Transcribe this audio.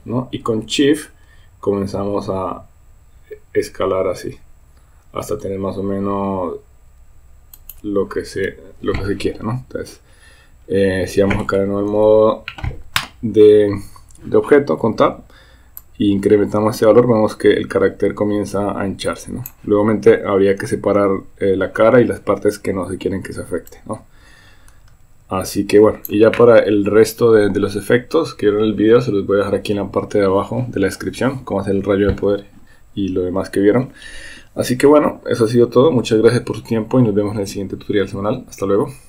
¿no? Y con Shift comenzamos a escalar así, hasta tener más o menos lo que se quiera, ¿no? Entonces, si vamos acá de nuevo al modo de objeto con Tab y incrementamos ese valor, vemos que el carácter comienza a hincharse, ¿no? Luego habría que separar la cara y las partes que no se quieren que se afecte, ¿no? Así que bueno, y ya para el resto de los efectos que vieron en el video, se los voy a dejar aquí en la parte de abajo de la descripción, cómo hacer el rayo de poder y lo demás que vieron. Así que bueno, eso ha sido todo. Muchas gracias por su tiempo y nos vemos en el siguiente tutorial semanal. Hasta luego.